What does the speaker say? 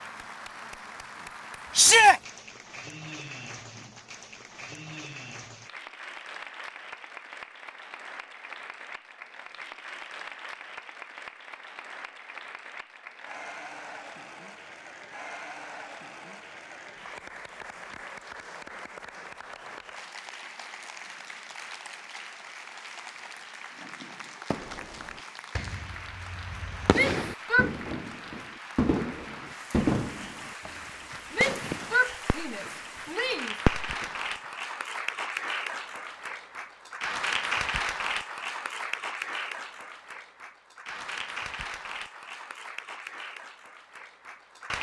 Shit!